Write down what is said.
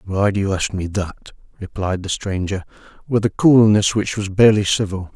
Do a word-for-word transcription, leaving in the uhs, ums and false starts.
"Why do you ask me that?" replied the stranger, with a coolness which was barely civil.